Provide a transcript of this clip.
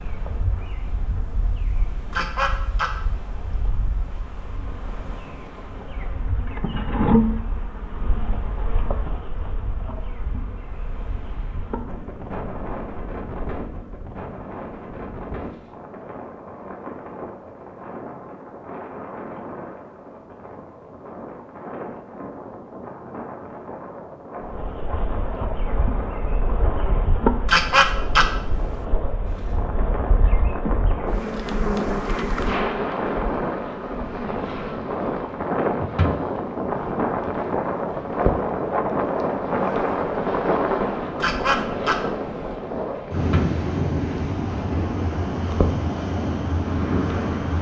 (no speech)